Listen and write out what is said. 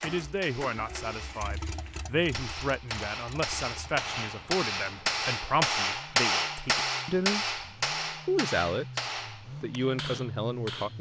It is they who are not satisfied. They who threaten that unless satisfaction is afforded them, and promptly, they will take it. Dinner? Who is Alex? That you and Cousin Helen were talking